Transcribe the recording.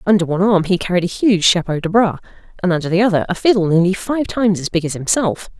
Under one arm he carried a huge chapeau de bras, and under the other a fiddle nearly 5 times as big as himself.